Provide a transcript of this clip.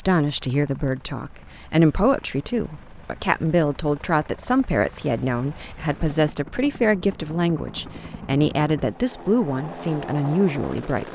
astonished to hear the bird talk, and in poetry too. But Cap'n Bill told Trot that some parrots he had known had possessed a pretty fair gift of language, and he added that this blue one seemed an unusually bright